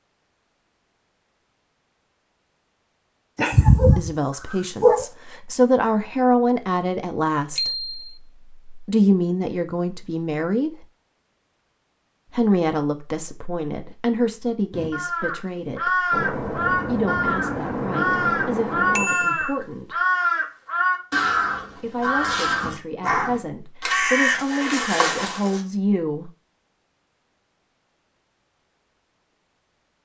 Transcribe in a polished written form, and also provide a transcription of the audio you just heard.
Isabel's patience, so that our heroine added at last, "Do you mean that you're going to be married?" Henrietta looked disappointed, and her steady gaze betrayed it. "You don't ask that right, as if you thought it important. If I like this country at present, it is only because it holds you."